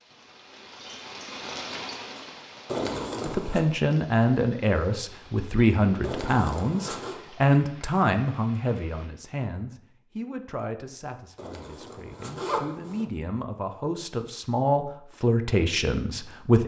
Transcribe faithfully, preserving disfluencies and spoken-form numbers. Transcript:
With a pension and an heiress with three hundred pounds, and time hung heavy on his hands, he would try to satisfy this craving through the medium of a host of small flirtations with